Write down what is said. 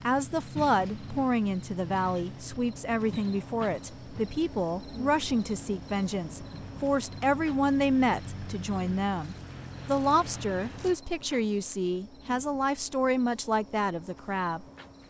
As the flood, pouring into the valley, sweeps everything before it, the people, rushing to seek vengeance, forced every one they met to join them. The lobster, whose picture you see, has a life story much like that of the crab.